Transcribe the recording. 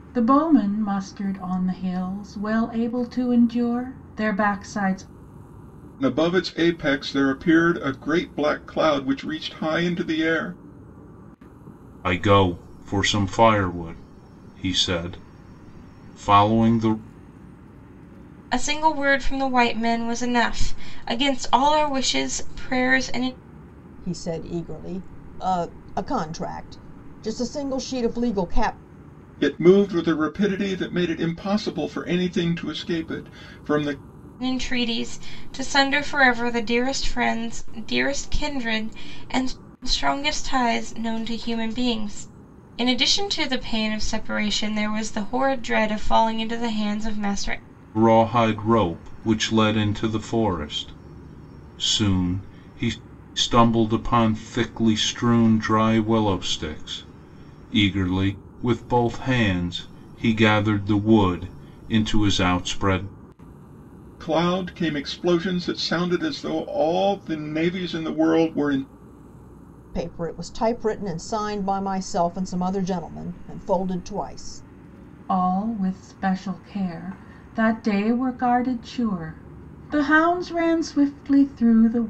The bowmen mustered on the hills, well able to endure, their backsides. Above its apex there appeared a great black cloud which reached high into the air. "I go for some firewood," he said, following the... A single word from the white men was enough. Against all our wishes, prayers, and... He said eagerly. A contract. Just a single sheet of legal cap. It moved with a rapidity that made it impossible for anything to escape it. From the entreaties to sunder forever the dearest friends, dearest kindred, and strongest ties known to human beings. In addition to the pain of separation, there was the horrid dread of falling into the hands of Master... Rawhide rope which led into the forest. Soon he stumbled upon thickly strewn dry willow sticks. Eagerly, with both hands, he gathered the wood into his outspread cloud. Came explosions that sounded as though all the navies in the world were in paper. It was typewritten and signed by myself and some other gentlemen, and folded twice. All with special care that day were guarded sure. The hounds ran swiftly through the